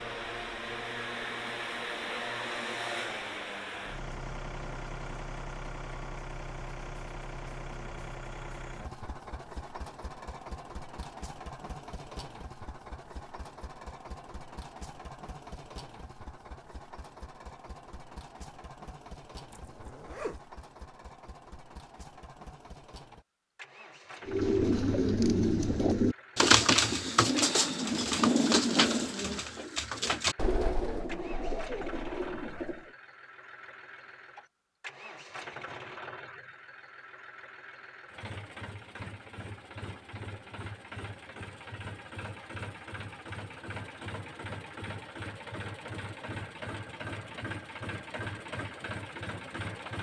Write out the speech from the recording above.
(no speech)